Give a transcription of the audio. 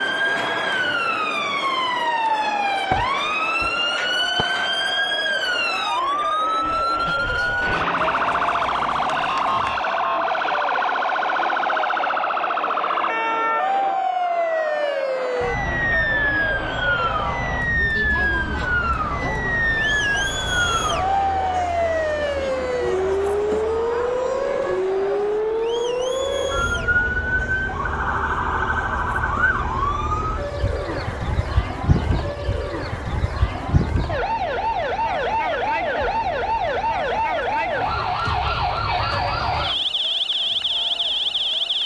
(no speech)